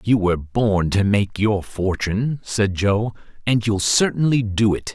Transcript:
"You were born to make your fortune," said Joe, "and you'll certainly do it."